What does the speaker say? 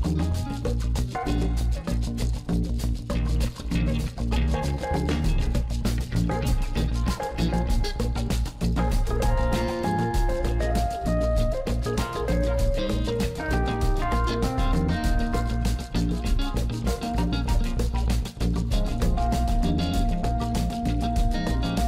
(no speech)